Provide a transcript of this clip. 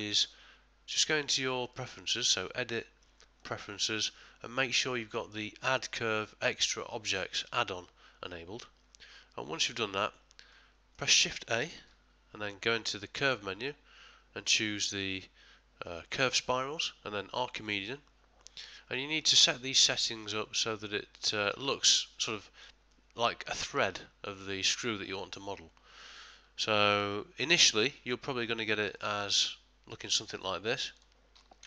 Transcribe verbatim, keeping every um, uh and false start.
is just go into your preferences, so edit, preferences, and make sure you've got the add curve extra objects add-on enabled. And once you've done that, press shift A and then go into the curve menu and choose the uh, curve spirals and then Archimedean. And you need to set these settings up so that it uh, looks sort of like a thread of the screw that you want to model. So initially you're probably going to get it as looking something like this.